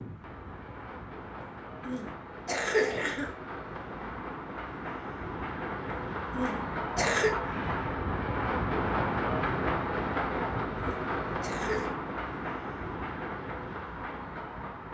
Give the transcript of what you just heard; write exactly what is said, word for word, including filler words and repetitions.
(no speech)